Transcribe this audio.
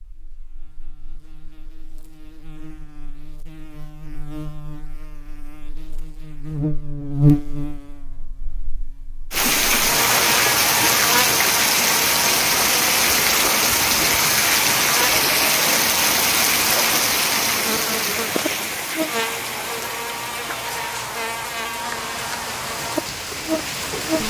(no speech)